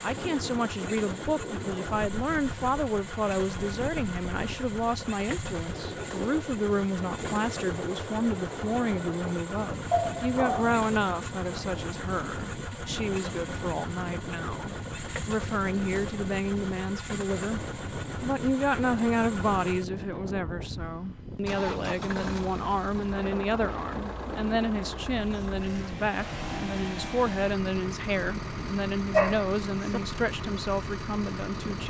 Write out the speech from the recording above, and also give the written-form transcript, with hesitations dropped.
I can't so much as read a book, because if I had learned, father would have thought I was deserting him, and I should have lost my influence." The roof of the room was not plastered, but was formed of the flooring of the room above. "You got row enough out of such as her. She was good for all night, now," referring here to the banging demands for the liver. "But you got nothing out of bodies, if it was ever so. In the other leg, and then in one arm, and then in the other arm, and then in his chin, and then in his back, and then in his forehead, and then in his hair, and then in his nose, and then he stretched himself recumbent on 2 chairs.